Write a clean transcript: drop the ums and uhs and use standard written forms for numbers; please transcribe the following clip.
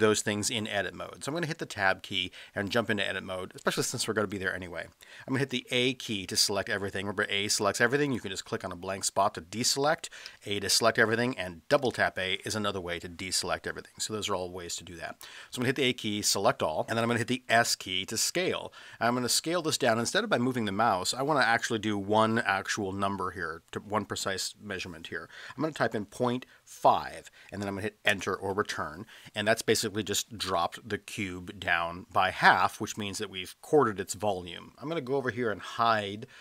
those things in edit mode. So I'm going to hit the tab key and jump into edit mode, especially since we're going to be there anyway. I'm going to hit the A key to select everything. Remember, A selects everything. You can just click on a blank spot to deselect. A to select everything, and double tap A is another way to deselect everything. So those are all ways to do that. So I'm going to hit the A key, select all, and then I'm going to hit the S key to scale. I'm going to scale this down. Instead of by moving the mouse, I want to actually do one actual number here, to one precise measurement here. I'm going to type in 0.5, and then I'm going to hit enter or return, and that's basically just dropped the cube down by half, which means that we've quartered its volume. I'm going to go over here and hide